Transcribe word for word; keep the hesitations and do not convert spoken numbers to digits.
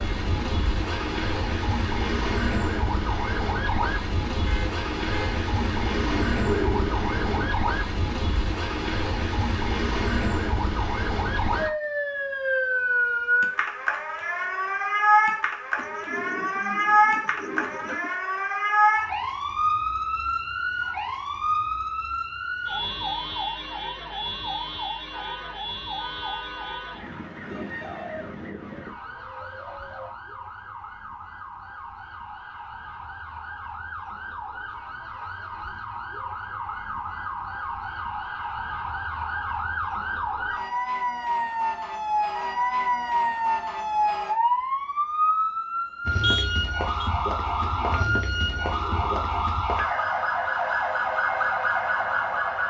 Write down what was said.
(no speech)